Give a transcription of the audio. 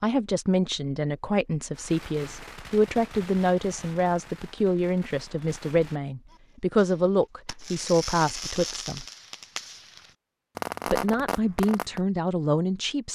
I have just mentioned an acquaintance of Sepia's who attracted the notice and roused the peculiar interest of Mr. Redmayne, because of a look he saw pass betwixt them. But not by being turned out alone in Cheapside.